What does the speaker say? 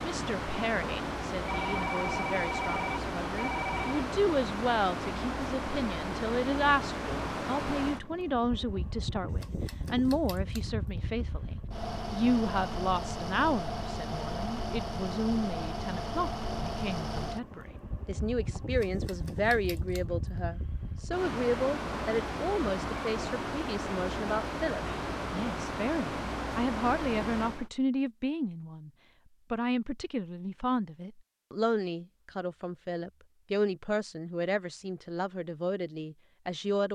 Mr. Perry, said he, in a voice of very strong displeasure, would do as well to keep his opinion till it is asked for. I'll pay you $20 a week to start with, and more if you serve me faithfully. You have lost an hour, said Moreland. It was only 10 o'clock when we came from Tetbury. This new experience was very agreeable to her. So agreeable that it almost effaced her previous emotion about Philip. Yes, very. I have hardly ever an opportunity of being in one, but I am particularly fond of it. Lonely, cut off from Philip, the only person who had ever seemed to love her devotedly, as she ought